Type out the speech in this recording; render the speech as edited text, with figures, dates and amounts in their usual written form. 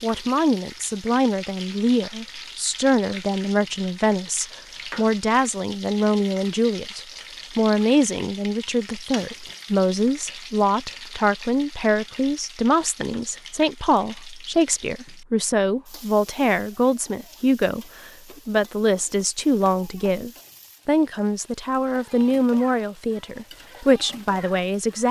What monument sublimer than Lear, sterner than the Merchant of Venice, more dazzling than Romeo and Juliet, more amazing than Richard III? Moses, Lot, Tarquin, Pericles, Demosthenes, St. Paul, Shakespeare, Rousseau, Voltaire, Goldsmith, Hugo, but the list is too long to give. Then comes the tower of the new Memorial Theatre, which, by the way, is exactly